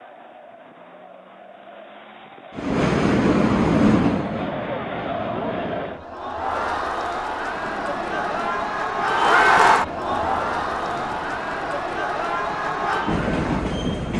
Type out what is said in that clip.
(no speech)